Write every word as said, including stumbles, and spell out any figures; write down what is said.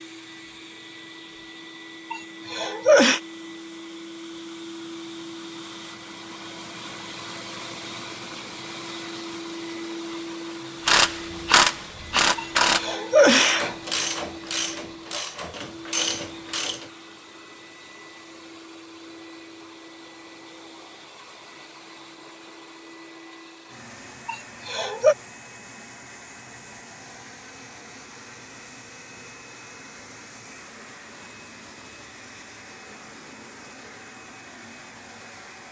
(no speech)